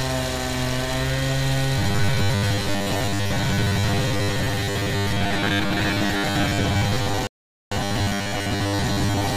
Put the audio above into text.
(no speech)